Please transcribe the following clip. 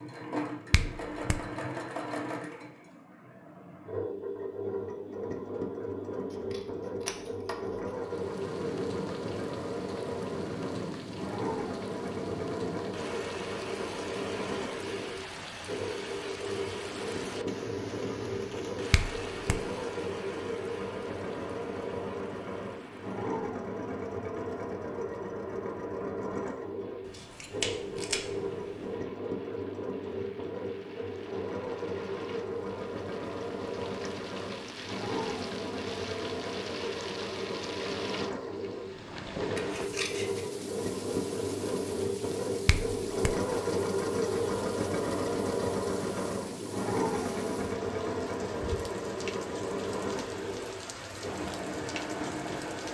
(no speech)